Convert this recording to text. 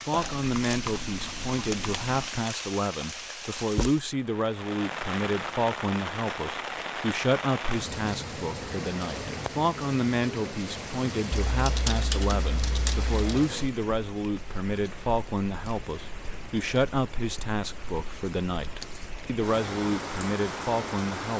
clock on the mantelpiece pointed to 11:30 before Lucy the Resolute permitted Falkland the Helpless to shut up his task book for the night. Clock on the mantelpiece pointed to 11:30 before Lucy the Resolute permitted Falkland the Helpless to shut up his task book for the night. The Resolute permitted Falkland the Helpless